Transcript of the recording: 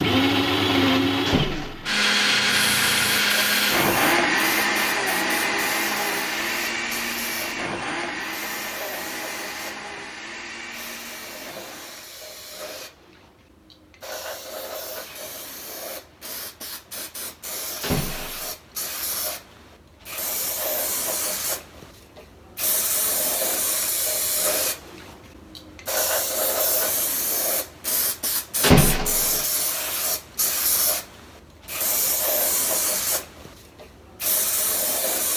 (no speech)